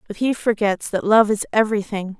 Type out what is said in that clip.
but he forgets that love is everything.